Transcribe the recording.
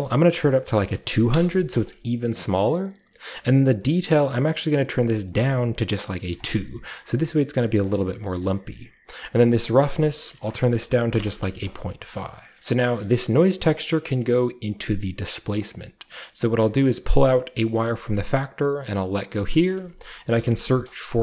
I'm going to turn it up to like a 200 so it's even smaller. And the detail, I'm actually going to turn this down to just like a 2. So this way it's going to be a little bit more lumpy. And then this roughness, I'll turn this down to just like a 0.5. So now this noise texture can go into the displacement. So what I'll do is pull out a wire from the factor and I'll let go here and I can search for